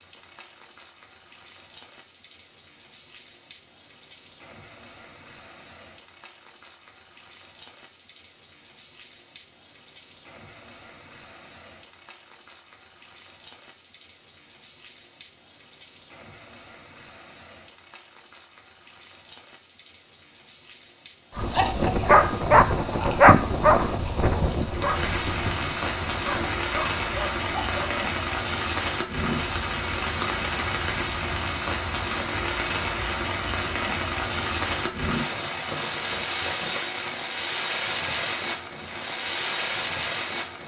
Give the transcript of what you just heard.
(no speech)